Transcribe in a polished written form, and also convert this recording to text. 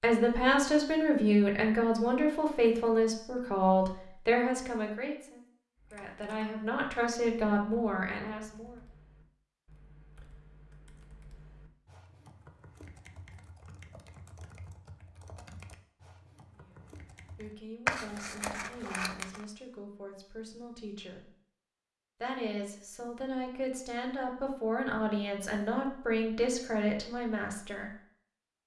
As the past has been reviewed and God's wonderful faithfulness recalled, there has come a great sense of regret that I have not trusted God more and asked more. Who came with us into Canaan as Mr. Goforth's personal teacher. That is, so that I could stand up before an audience and not bring discredit to my master.